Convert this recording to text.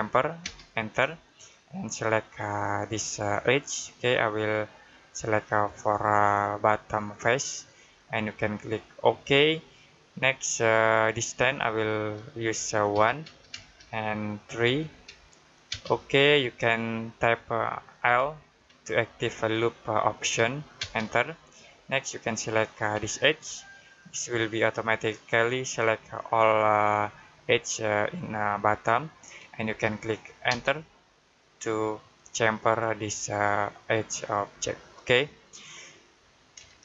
temper, enter, and select this edge. Okay, I will select for bottom face, and you can click OK. Next, distance I will use 1 and 3. Okay, you can type L to active a loop option, enter. Next, you can select this edge. This will be automatically select all edge in bottom, and you can click enter to chamfer this edge object. Okay,